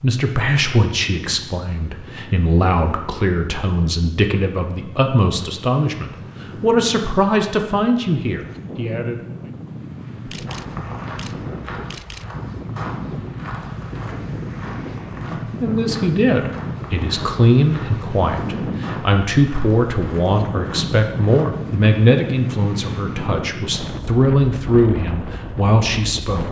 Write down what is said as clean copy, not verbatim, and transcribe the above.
"Mr. Bashwood!" she exclaimed, in loud, clear tones indicative of the utmost astonishment. "What a surprise to find you here!" he added. And this he did. "It is clean and quiet. I am too poor to want or expect more." The magnetic influence of her touch was thrilling through him while she spoke.